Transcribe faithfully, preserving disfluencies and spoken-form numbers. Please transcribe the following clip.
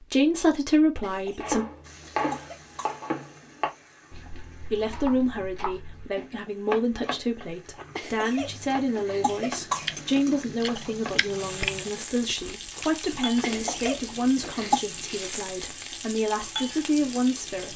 Jane started to reply, but some... She left the room hurriedly, without having more than touched her plate. Dan, she said in a low voice, Jane doesn't know a thing about your long illness, does she? Quite depends on the state of one's conscience, he replied, and the elasticity of one's spirit.